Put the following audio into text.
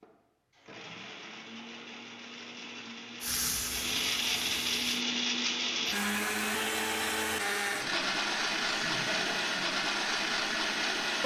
(no speech)